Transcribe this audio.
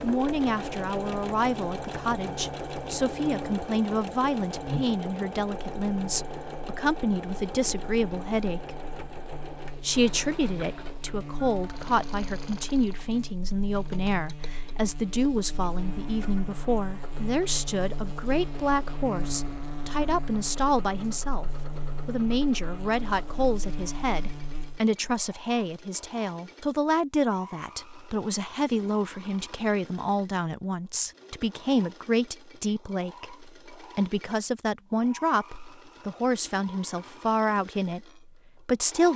The morning after our arrival at the cottage, Sophia complained of a violent pain in her delicate limbs, accompanied with a disagreeable headache. She attributed it to a cold caught by her continued faintings in the open air, as the dew was falling the evening before. There stood a great black horse, tied up in a stall by himself, with a manger of red-hot coals at his head, and a truss of hay at his tail. So the lad did all that, but it was a heavy load for him to carry them all down at once. It became a great deep lake, and because of that one drop, the horse found himself far out in it. But still